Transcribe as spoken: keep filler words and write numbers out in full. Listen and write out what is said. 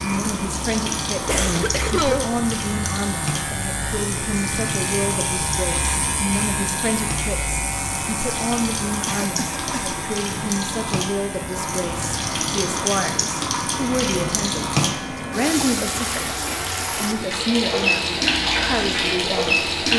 his friend had kept on the green armband that had created him such a world of disgrace. And one of his frantic tricks, he put on the green armband that had created him such a world of disgrace. The esquires, who were the attendants, ran to his assistance, and with a sneer in their carried the revolver.